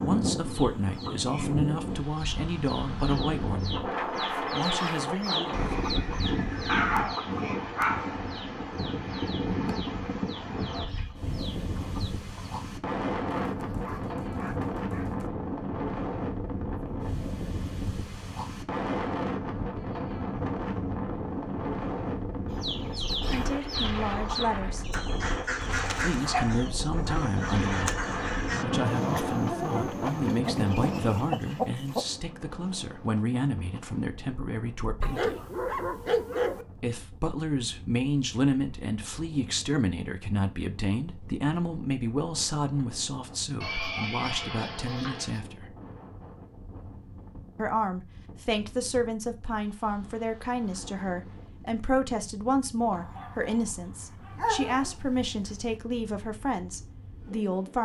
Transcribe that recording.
Once a fortnight is often enough to wash any dog but a white one. Washing has very printed in large letters. These can live some time underwater, which I have often thought only makes them bite the harder and stick the closer when reanimated from their temporary torpidity. If Butler's mange liniment and flea exterminator cannot be obtained, the animal may be well sodden with soft soap and washed about 10 minutes after. Her arm thanked the servants of Pine Farm for their kindness to her and protested once more her innocence. She asked permission to take leave of her friends, the old farmers.